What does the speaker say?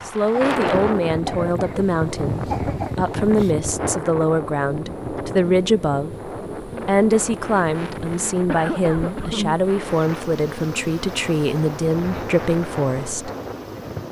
Slowly the old man toiled up the mountain, up from the mists of the lower ground to the ridge above, and as he climbed, unseen by him, a shadowy form flitted from tree to tree in the dim, dripping forest.